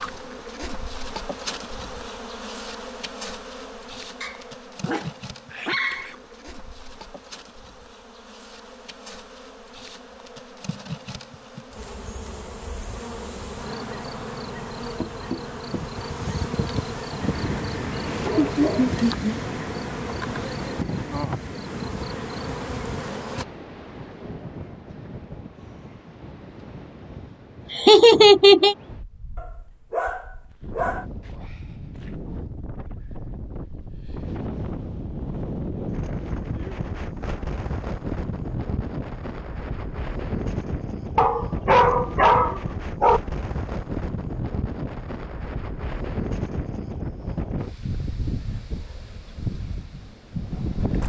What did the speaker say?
(no speech)